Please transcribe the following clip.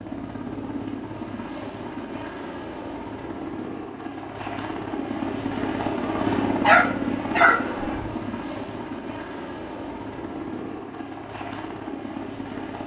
(no speech)